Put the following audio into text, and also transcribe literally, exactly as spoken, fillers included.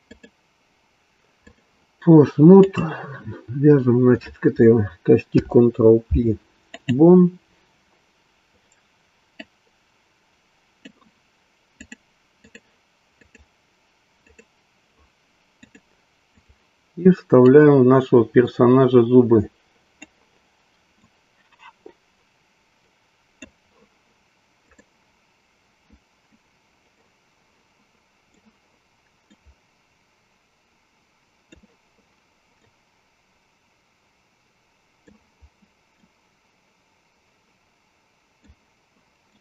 Смут. Вяжем, значит, к этой кости контрол пи бон. И вставляем в нашего персонажа зубы.